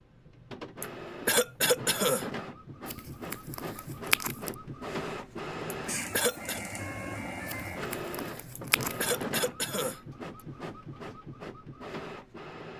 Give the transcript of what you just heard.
(no speech)